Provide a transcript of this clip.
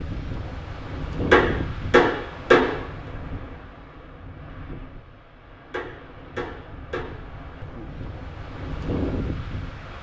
(no speech)